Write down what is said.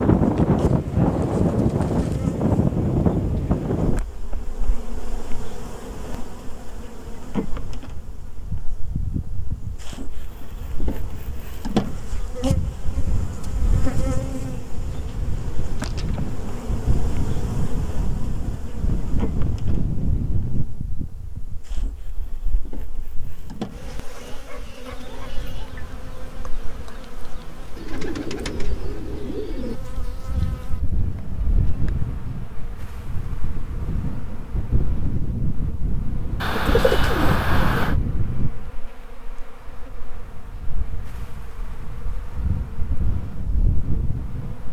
(no speech)